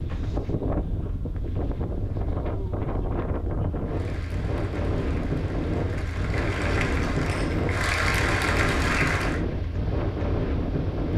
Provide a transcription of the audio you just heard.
(no speech)